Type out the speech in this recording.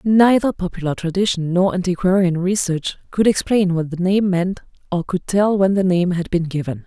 Neither popular tradition nor antiquarian research could explain what the name meant or could tell when the name had been given.